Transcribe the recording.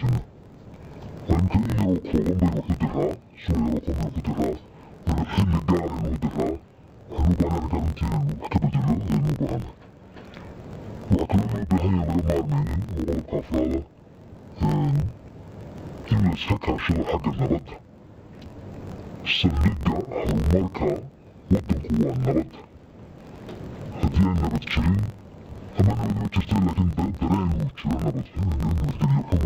(no speech)